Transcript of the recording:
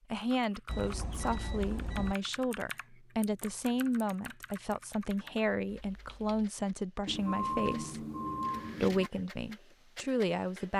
A hand closed softly on my shoulder, and at the same moment I felt something hairy and cologne-scented brushing my face. It awakened me. Truly, I was about